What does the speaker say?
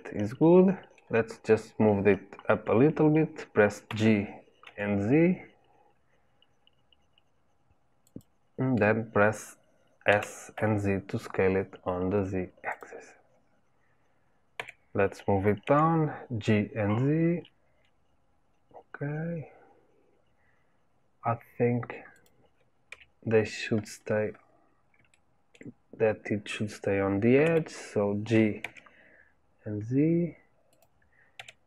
is good. Let's just move it up a little bit, press G and Z, and then press S and Z to scale it on the Z axis. Let's move it down, G and Z. Okay, I think they should stay, that it should stay on the edge, so G and Z,